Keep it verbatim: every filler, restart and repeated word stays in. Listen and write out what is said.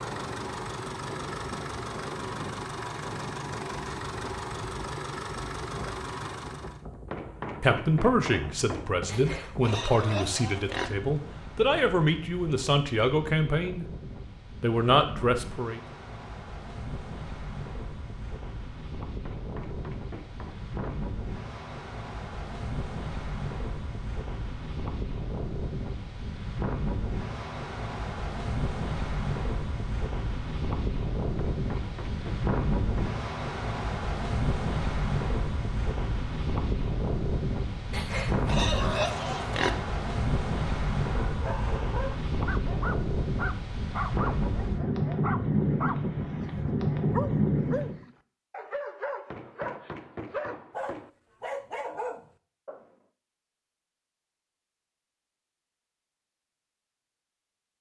"Captain Pershing," said the President, when the party was seated at the table, "did I ever meet you in the Santiago campaign?" They were not dress parade.